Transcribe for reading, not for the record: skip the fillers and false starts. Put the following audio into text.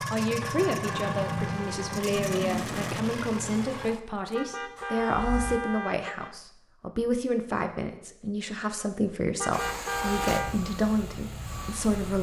Are you free of each other, pretty Mrs. Valeria, and come and consent at both parties? They are all asleep in the White House. I'll be with you in 5 minutes, and you shall have something for yourself when we get into Darlington. It's sort of